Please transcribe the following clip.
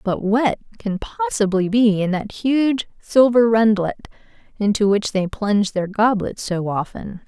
But what can possibly be in that huge silver rundlet into which they plunge their goblets so often?